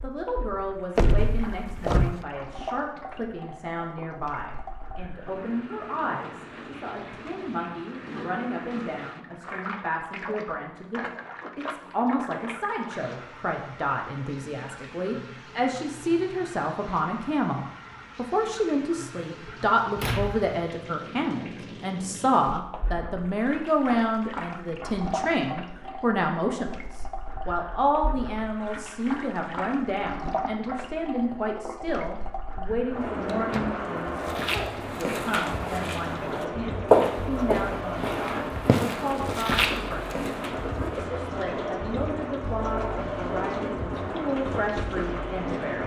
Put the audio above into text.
The little girl was awakened next morning by a sharp clicking sound nearby, and opening her eyes, she saw a tin monkey running up and down, a string fastened to a branch of the tree. "It's almost like a sideshow," cried Dot enthusiastically, as she seated herself upon a camel. Before she went to sleep, Dot looked over the edge of her hammock and saw that the merry-go-round and the tin train were now motionless, while all the animals seemed to have run down and were standing quite still, waiting for morning would come when one was in, who now was called Dot the First. Mr. Slate had loaded the cloth and provided with cool, fresh fruit and berries.